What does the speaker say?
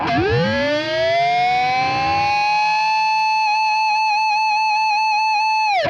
(no speech)